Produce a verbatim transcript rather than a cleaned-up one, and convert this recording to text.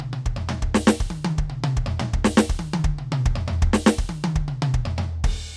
(no speech)